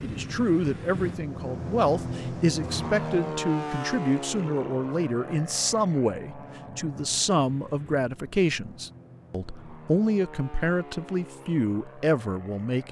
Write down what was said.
It is true that everything called wealth is expected to contribute sooner or later in some way to the sum of gratifications. Only a comparatively few ever will make